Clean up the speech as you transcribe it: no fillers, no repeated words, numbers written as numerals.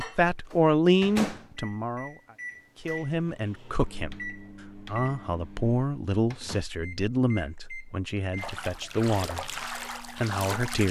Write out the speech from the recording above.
fat or lean, tomorrow I kill him and cook him. Ah, how the poor little sister did lament when she had to fetch the water, and how her tears